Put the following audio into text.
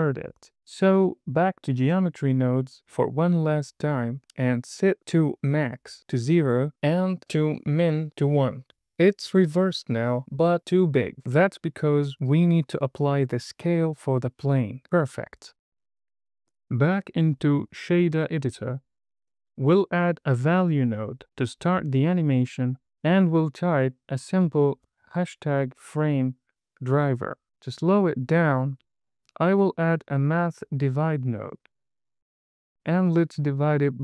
it. So back to geometry nodes for one last time and set to max to 0 and to min to 1. It's reversed now, but too big. That's because we need to apply the scale for the plane. Perfect. Back into Shader Editor, we'll add a value node to start the animation, and we'll type a simple #frame driver. To slow it down, I will add a math divide node, and let's divide it